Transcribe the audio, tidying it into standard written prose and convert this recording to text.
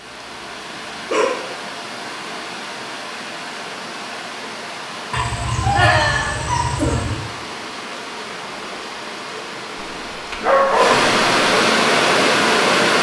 (no speech)